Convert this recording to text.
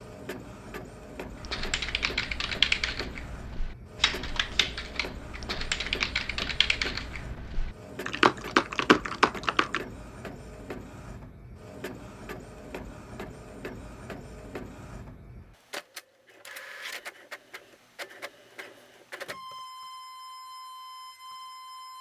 (no speech)